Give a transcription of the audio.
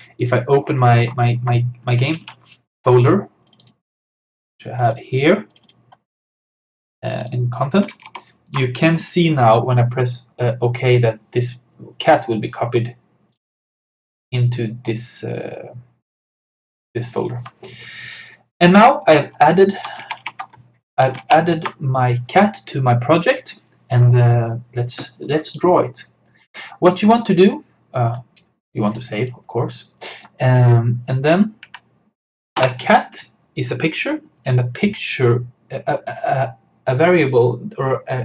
If I open my game folder, which I have here in content, you can see now when I press OK that this cat will be copied into this this folder. And now I've added my cat to my project, and let's draw it. What you want to do, you want to save, of course, and then a cat is a picture, and a picture, a variable or